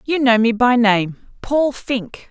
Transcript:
You know me by name, Paul Fink.